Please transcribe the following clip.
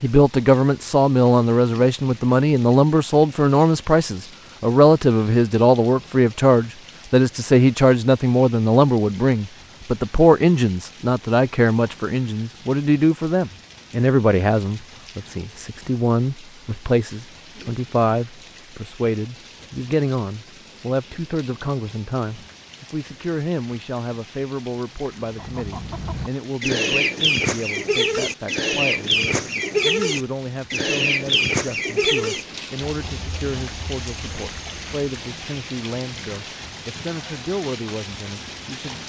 He built a government sawmill on the reservation with the money, and the lumber sold for enormous prices. A relative of his did all the work free of charge. That is to say, he charged nothing more than the lumber would bring. But the poor Injuns, not that I care much for Injuns, what did he do for them? And everybody has them. Let's see, 61 with places, 25 persuaded. He's getting on. We'll have 2/3 of Congress in time. If we secure him, we shall have a favorable report by the committee, and it will be a great thing to be able to state that fact quietly. I knew you would only have to show him that it was just and pure in order to secure his cordial support. Afraid of this Tennessee land bill. If Senator Dilworthy wasn't in it, you should